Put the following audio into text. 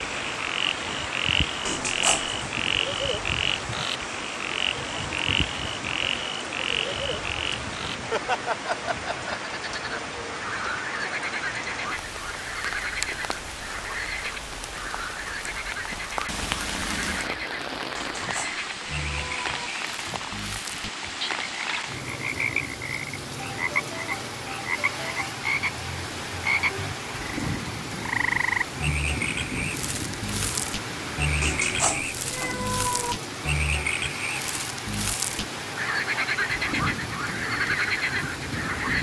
(no speech)